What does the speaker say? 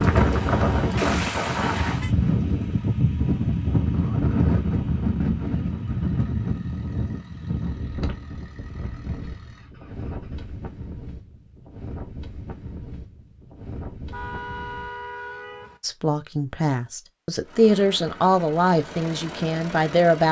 Flocking past. At theaters and all the live things you can by thereabouts.